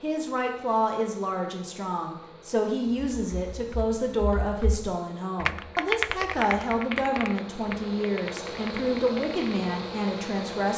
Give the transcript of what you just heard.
His right claw is large and strong, so he uses it to close the door of his stolen home. This Pekah held the government 20 years and proved a wicked man and a transgressor.